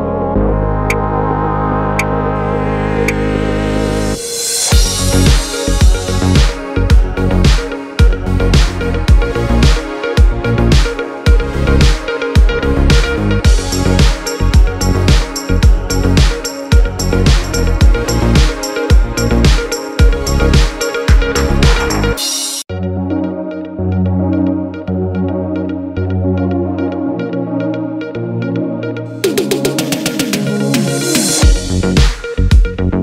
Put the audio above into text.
(no speech)